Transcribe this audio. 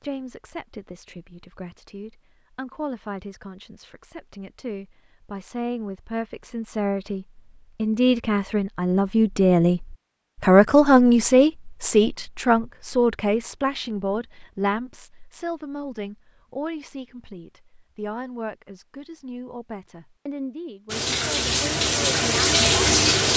James accepted this tribute of gratitude, and qualified his conscience for accepting it too, by saying with perfect sincerity, "Indeed, Catherine, I love you dearly. Curricle hung, you see, seat, trunk, sword case, splashing board, lamps, silver moulding, all you see complete, the ironwork as good as new or better." And indeed, when she saw the